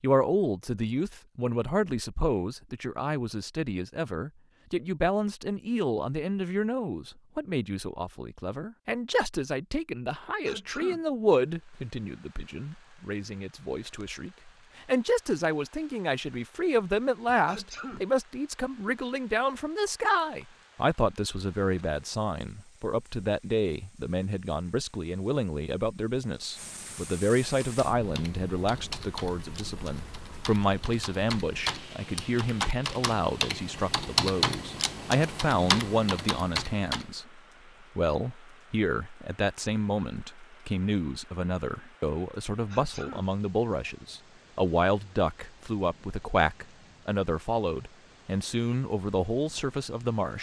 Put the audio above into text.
"You are old," said the youth. "One would hardly suppose that your eye was as steady as ever, yet you balanced an eel on the end of your nose. What made you so awfully clever?" "And just as I'd taken the highest tree in the wood," continued the pigeon, raising its voice to a shriek, "and just as I was thinking I should be free of them at last, they must needs come wriggling down from the sky." I thought this was a very bad sign, for up to that day the men had gone briskly and willingly about their business, but the very sight of the island had relaxed the cords of discipline. From my place of ambush, I could hear him pant aloud as he struck the blows. I had found one of the honest hands. Well, here, at that same moment, came news of another. So, a sort of bustle among the bulrushes. A wild duck flew up with a quack, another followed, and soon over the whole surface of the marsh